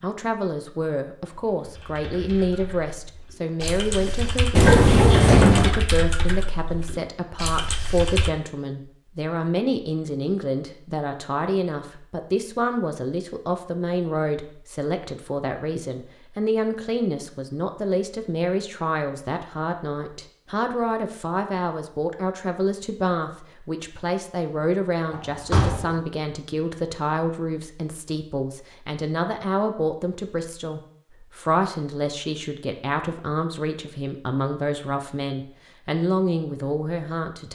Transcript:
Our travellers were, of course, greatly in need of rest, so Mary went to her room and took a berth in the cabin set apart for the gentlemen. There are many inns in England that are tidy enough, but this one was a little off the main road, selected for that reason, and the uncleanness was not the least of Mary's trials that hard night. Hard ride of 5 hours brought our travellers to Bath, which place they rode around just as the sun began to gild the tiled roofs and steeples, and another hour brought them to Bristol. Frightened lest she should get out of arm's reach of him among those rough men, and longing with all her heart to